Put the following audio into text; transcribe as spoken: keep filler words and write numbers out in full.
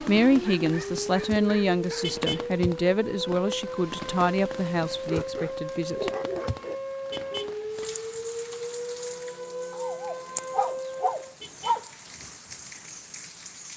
Mary Higgins, the slatternly younger sister, had endeavoured as well as she could to tidy up the house for the expected visit.